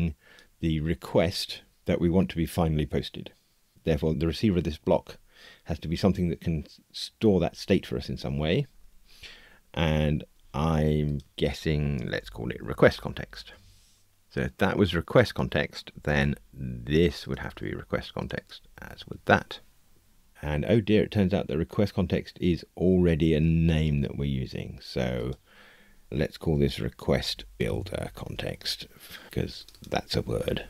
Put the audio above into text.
the request that we want to be finally posted. Therefore, the receiver of this block has to be something that can store that state for us in some way. And I'm guessing, let's call it request context. So if that was request context, then this would have to be request context, as with that. And oh dear, it turns out that request context is already a name that we're using. So let's call this request builder context, because that's a word.